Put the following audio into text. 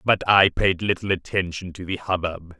but I paid little attention to the hubbub.